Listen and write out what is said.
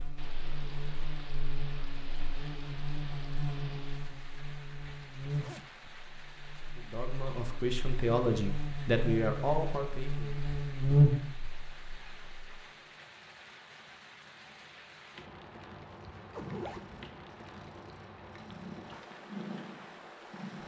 The dogma of Christian theology that we are all partaking.